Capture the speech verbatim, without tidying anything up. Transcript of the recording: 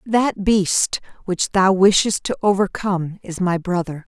That beast which thou wishest to overcome is my brother.